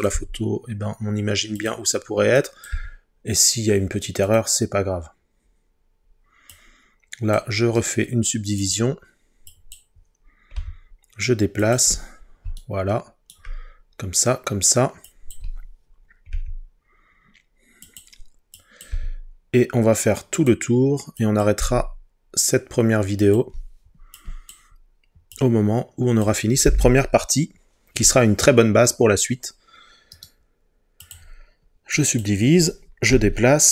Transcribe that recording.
sur la photo, eh ben, on imagine bien où ça pourrait être, et s'il y a une petite erreur, c'est pas grave. Là, je refais une subdivision, je déplace, voilà, comme ça, comme ça. Et on va faire tout le tour, et on arrêtera cette première vidéo au moment où on aura fini cette première partie, qui sera une très bonne base pour la suite. Je subdivise, je déplace,